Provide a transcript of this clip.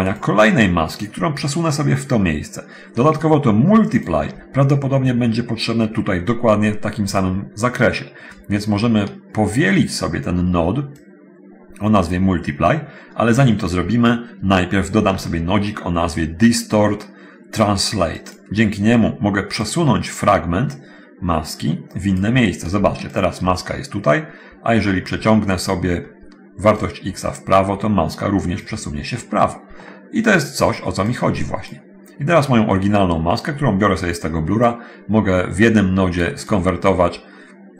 kolejnej maski, którą przesunę sobie w to miejsce. Dodatkowo to multiply prawdopodobnie będzie potrzebne tutaj dokładnie w takim samym zakresie. Więc możemy powielić sobie ten node o nazwie multiply, ale zanim to zrobimy, najpierw dodam sobie nodzik o nazwie distort translate. Dzięki niemu mogę przesunąć fragment maski w inne miejsce. Zobaczcie, teraz maska jest tutaj, a jeżeli przeciągnę sobie wartość x w prawo, to maska również przesunie się w prawo. I to jest coś, o co mi chodzi właśnie. I teraz moją oryginalną maskę, którą biorę sobie z tego blura, mogę w jednym nodzie skonwertować